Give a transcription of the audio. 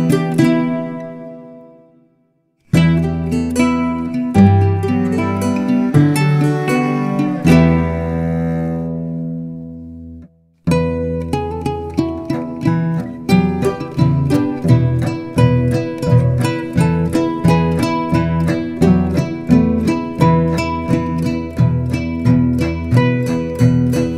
(no speech)